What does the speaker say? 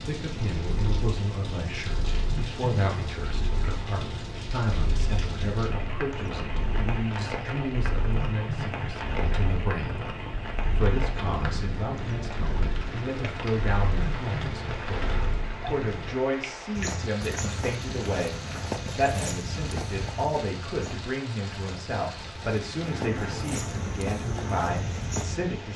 Stick a pin in the bosom of thy shirt, before thou returst to the apartment. Silence, and whatever approaches leaves dreams of infinite secrecy in the brain. For this cause, if thou canst help it, never throw down your hands before thee. A cord of joy seized him that he fainted away. That man the Syndic did all they could to bring him to himself, but as soon as they perceived he began to cry, the Syndic